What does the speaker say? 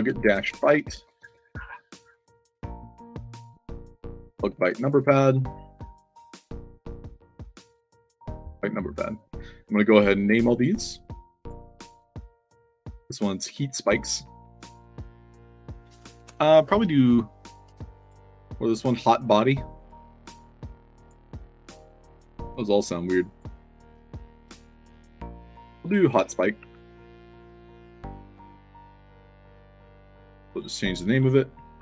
Dash byte. Look byte number pad. Byte number pad. I'm going to go ahead and name all these. This one's heat spikes. Probably do, or this one, hot body. Those all sound weird. We'll do hot spike. We'll just change the name of it.